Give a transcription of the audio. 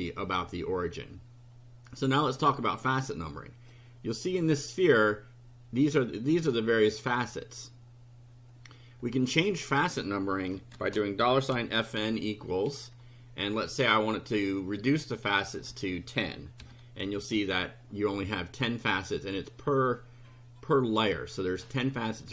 about the origin. So now let's talk about facet numbering. You'll see in this sphere, these are the various facets. We can change facet numbering by doing $FN equals, and let's say I wanted to reduce the facets to 10, and you'll see that you only have 10 facets, and it's per layer. So there's 10 facets